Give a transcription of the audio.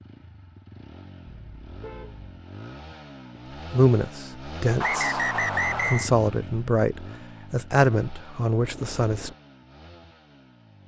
Luminous, dense, consolidated and bright, as adamant on which the sun is